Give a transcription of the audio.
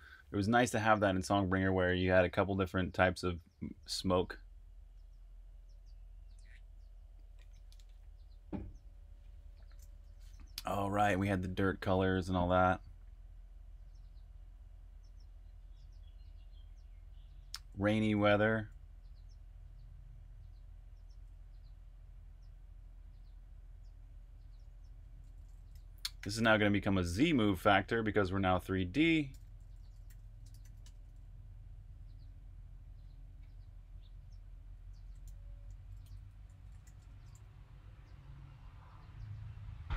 it was nice to have that in Songbringer where you had a couple different types of smoke. Oh, right, we had the dirt colors and all that. Rainy weather. This is now going to become a Z move factor because we're now 3D.